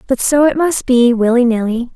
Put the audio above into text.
But so it must be willy-nilly.